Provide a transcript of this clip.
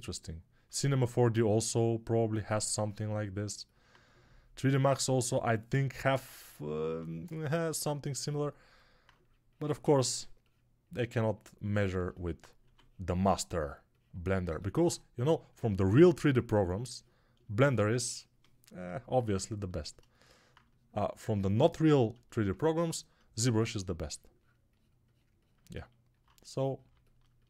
Interesting. Cinema 4D also probably has something like this. 3D Max also, I think, has something similar. But of course, they cannot measure with the master Blender. Because, you know, from the real 3D programs, Blender is obviously the best. From the not real 3D programs, ZBrush is the best. Yeah. So,